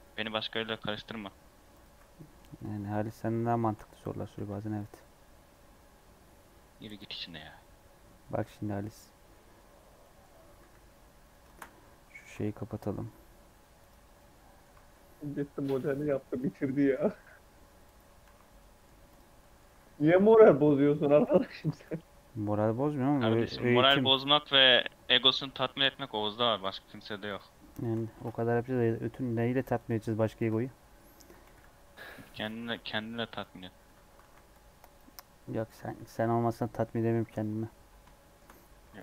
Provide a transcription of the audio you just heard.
Beni başkalarıyla karıştırma. Yani Halis senden daha mantıklı sorular soruyor bazen, evet. Yürü git içine ya. Bak şimdi Halis. Şu şeyi kapatalım. Gitti modeli yaptı, bitirdi ya. Niye moral bozuyorsun arkadaşım sen? Moral bozmuyor ama moral bozmak ve egosunu tatmin etmek Oğuz'da var, başka kimsede yok. Yani o kadar yapacağız, ötün neyle tatmin edeceğiz başka egoyu? Kendine tatmin et. Yok sen olmazsan tatmin edemem kendimi.